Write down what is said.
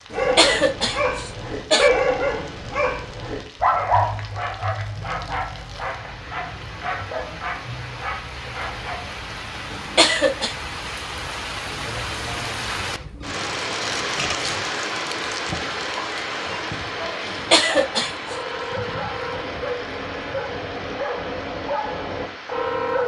(no speech)